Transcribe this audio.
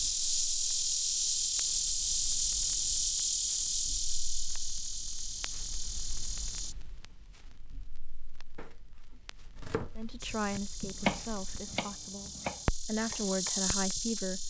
Then to try and escape himself, if possible, and afterwards had a high fever,